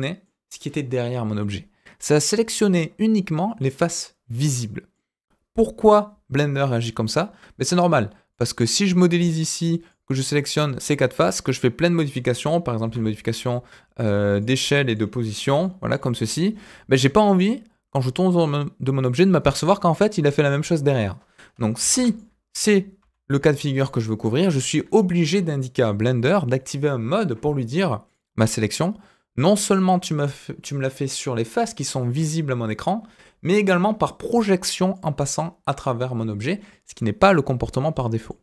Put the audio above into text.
ce qui était derrière mon objet. Ça a sélectionné uniquement les faces visibles. Pourquoi Blender agit comme ça? C'est normal, parce que si je modélise ici, que je sélectionne ces 4 faces, que je fais plein de modifications, par exemple une modification d'échelle et de position, voilà, comme ceci, j'ai pas envie, quand je tourne de mon objet, de m'apercevoir qu'en fait, il a fait la même chose derrière. Donc si c'est le cas de figure que je veux couvrir, je suis obligé d'indiquer à Blender, d'activer un mode pour lui dire, ma sélection, non seulement tu me l'as fait sur les faces qui sont visibles à mon écran, mais également par projection en passant à travers mon objet, ce qui n'est pas le comportement par défaut.